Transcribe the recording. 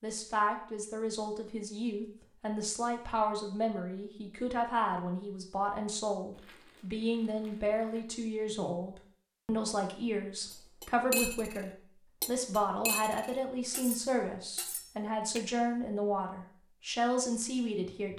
This fact is the result of his youth and the slight powers of memory he could have had when he was bought and sold, being then barely 2 years old. Handles like ears, covered with wicker. This bottle had evidently seen service and had sojourned in the water. Shells and seaweed adhered